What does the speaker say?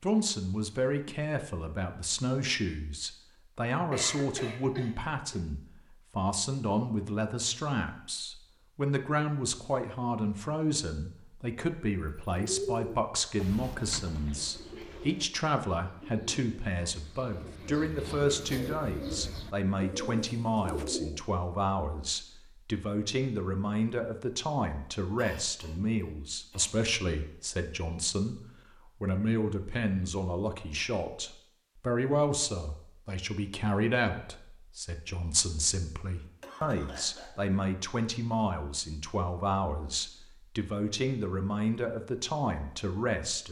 Bronson was very careful about the snowshoes. They are a sort of wooden pattern, fastened on with leather straps. When the ground was quite hard and frozen, they could be replaced by buckskin moccasins. Each traveller had 2 pairs of both. During the first 2 days, they made 20 miles in 12 hours, devoting the remainder of the time to rest and meals. "Especially," said Johnson, "when a meal depends on a lucky shot." "Very well, sir, they shall be carried out," said Johnson simply. They made 20 miles in 12 hours, devoting the remainder of the time to rest